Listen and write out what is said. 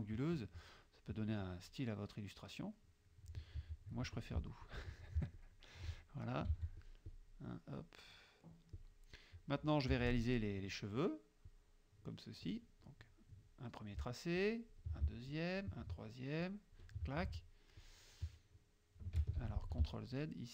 anguleuse, ça peut donner un style à votre illustration. Moi je préfère doux. Voilà. Hein, hop. Maintenant je vais réaliser les cheveux, comme ceci. Donc, un premier tracé, un deuxième, un troisième, clac. Alors CTRL Z ici.